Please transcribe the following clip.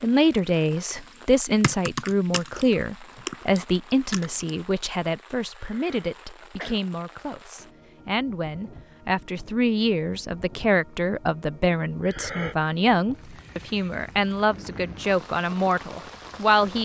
In later days, this insight grew more clear as the intimacy which had at first permitted it became more close, and when, after 3 years of the character of the Baron Ritzner von Jung, of humor and loves a good joke on a mortal, while he